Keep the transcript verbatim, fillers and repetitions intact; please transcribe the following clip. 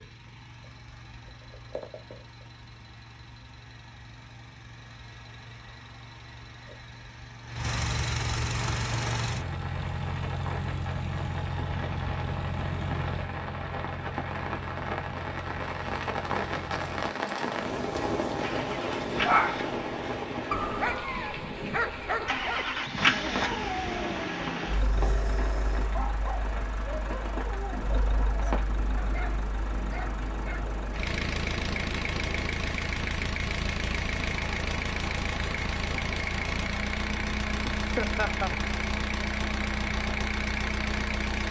(no speech)